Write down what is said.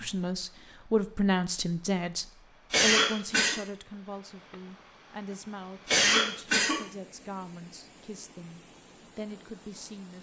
motionless, would have pronounced him dead. All at once he shuddered convulsively, and his mouth, moved to his cadet's garments, kissed them. Then it could be seen,